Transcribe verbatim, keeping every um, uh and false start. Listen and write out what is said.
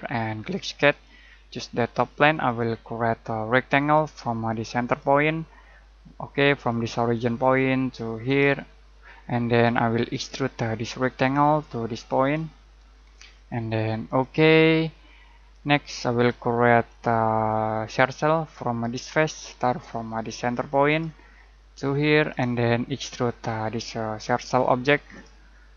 and click sketch. Choose the top plane. I will create a rectangle from uh, the center point. Okay, from this origin point to here, and then I will extrude uh, this rectangle to this point, and then okay. Next, I will create a circle from uh, this face. Start from uh, the center point to here, and then extrude uh, this uh, circle object.